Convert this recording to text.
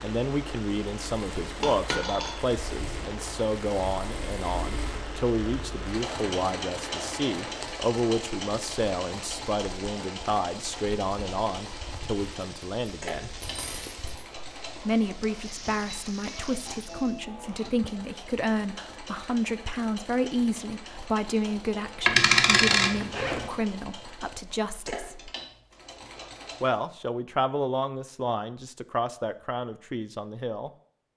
And then we can read in some of his books about the places, and so go on, till we reach the beautiful wide restless sea, over which we must sail in spite of wind and tide, straight on, till we come to land again. Many a briefless barrister might twist his conscience into thinking that he could earn £100 very easily by doing a good action and giving me, a criminal, up to justice. Well, shall we travel along this line just across that crown of trees on the hill?